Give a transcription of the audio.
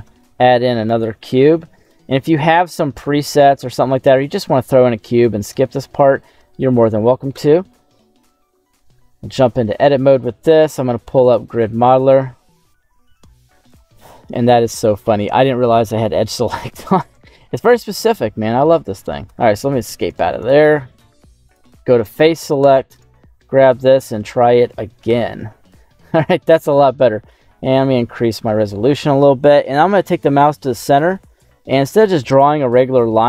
add in another cube. And if you have some presets or something like that, or you just want to throw in a cube and skip this part, you're more than welcome to. I'll jump into edit mode with this. I'm going to pull up Grid Modeler. And that is so funny. I didn't realize I had edge select on. It's very specific, man. I love this thing. All right, so let me escape out of there. Go to face select, grab this, and try it again. All right, that's a lot better. And let me increase my resolution a little bit. And I'm going to take the mouse to the center. And instead of just drawing a regular line,